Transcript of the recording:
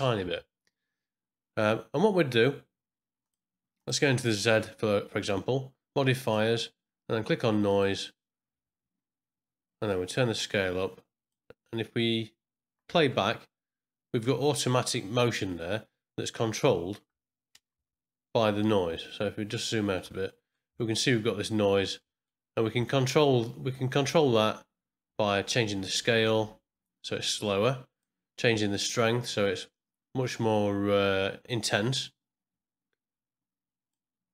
tiny bit. And what we'd do, let's go into the Z for example, modifiers, and then click on noise, and then we'll turn the scale up. And if we play back, we've got automatic motion there that's controlled by the noise. So if we just zoom out a bit, we can see we've got this noise, and we can control that by changing the scale so it's slower, changing the strength so it's much more intense,